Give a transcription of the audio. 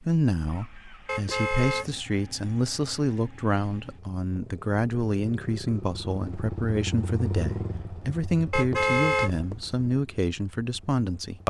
And now, as he paced the streets and listlessly looked round on the gradually increasing bustle and preparation for the day, everything appeared to yield to him some new occasion for despondency.